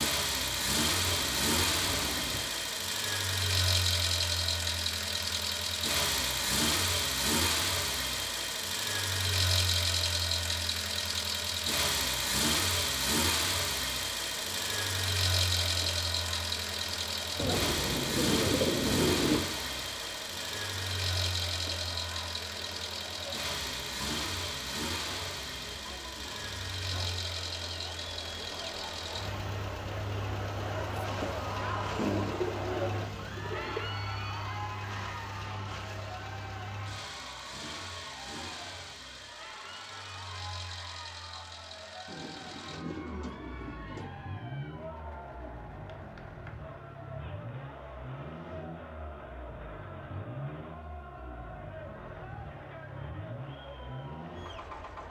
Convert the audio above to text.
(no speech)